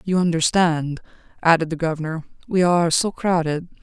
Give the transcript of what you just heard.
"You understand," added the governor. "We are so crowded.